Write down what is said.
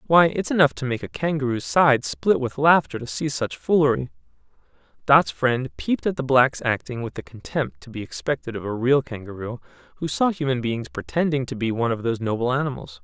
Why, it's enough to make a kangaroo's side split with laughter to see such foolery. Dot's friend peeped at the blacks acting with the contempt to be expected of a real kangaroo who saw human beings pretending to be one of those noble animals.